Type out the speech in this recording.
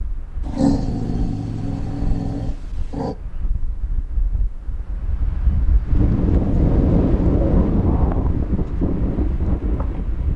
(no speech)